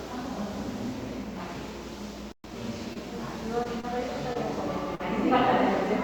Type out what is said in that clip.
(no speech)